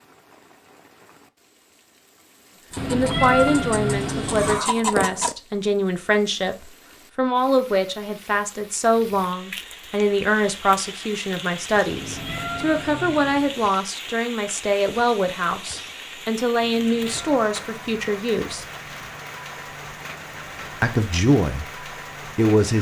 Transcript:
In the quiet enjoyment of liberty and rest and genuine friendship, from all of which I had fasted so long, and in the earnest prosecution of my studies, to recover what I had lost during my stay at Wellwood House, and to lay in new stores for future use. Act of joy. It was his